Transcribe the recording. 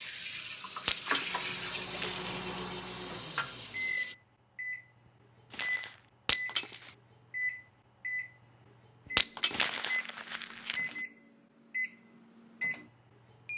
(no speech)